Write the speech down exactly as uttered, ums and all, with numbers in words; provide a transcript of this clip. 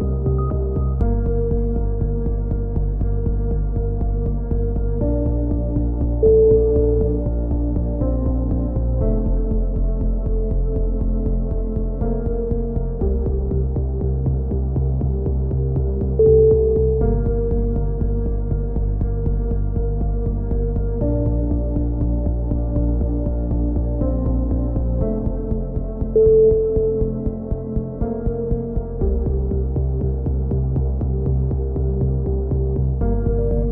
(no speech)